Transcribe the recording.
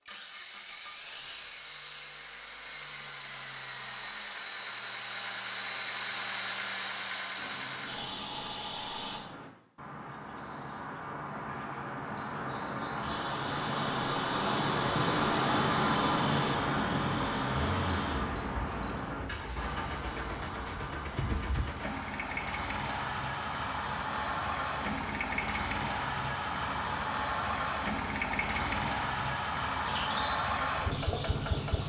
(no speech)